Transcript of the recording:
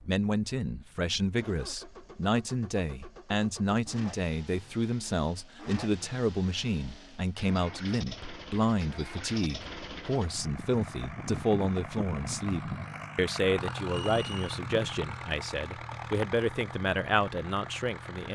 Men went in, fresh and vigorous, night and day, and night and day they threw themselves into the terrible machine and came out limp, blind with fatigue, hoarse and filthy, to fall on the floor and sleep. "I say that you are right in your suggestion," I said. "We had better think the matter out and not shrink from the